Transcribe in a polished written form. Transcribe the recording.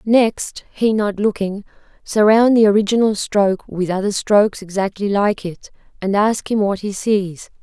Next, he not looking, surround the original stroke with other strokes exactly like it and ask him what he sees.